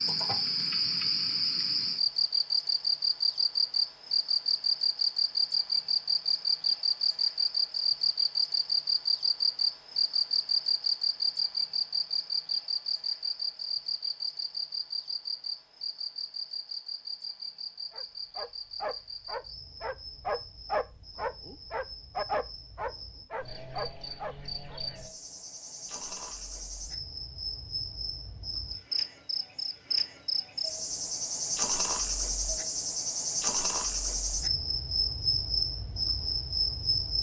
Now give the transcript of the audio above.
(no speech)